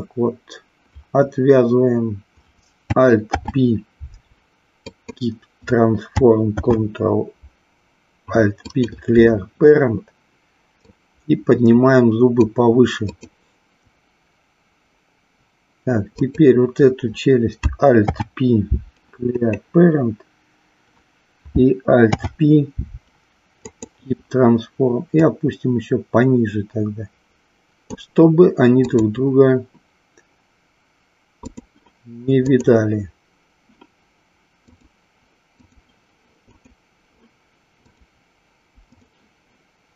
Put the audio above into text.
Вот. Отвязываем Alt-P, Keep Transform, Ctrl-Alt-P, Clear Parent. И поднимаем зубы повыше. Так, теперь вот эту челюсть Alt-P, Clear Parent и Alt-P, Keep Transform. И опустим еще пониже тогда, чтобы они друг друга не видали.